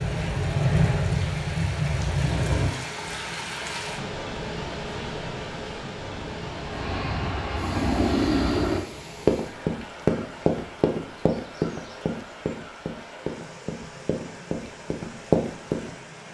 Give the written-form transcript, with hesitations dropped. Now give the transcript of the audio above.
(no speech)